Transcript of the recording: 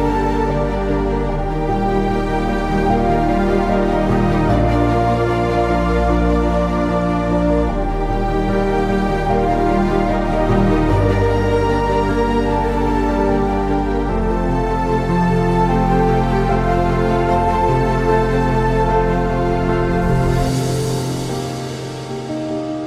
(no speech)